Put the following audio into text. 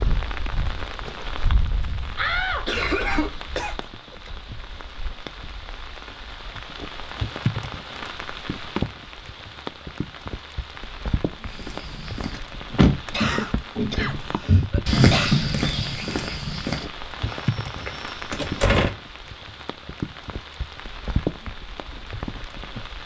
(no speech)